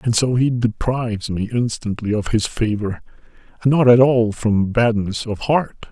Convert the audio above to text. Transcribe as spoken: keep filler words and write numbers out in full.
and so he deprives me instantly of his favor, and not at all from badness of heart,